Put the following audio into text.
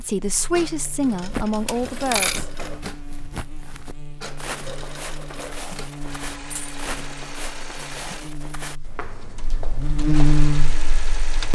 Betty, the sweetest singer among all the birds.